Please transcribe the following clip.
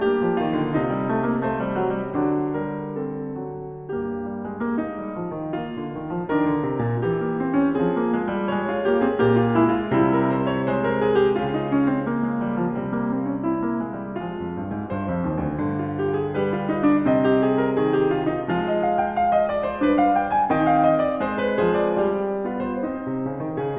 (no speech)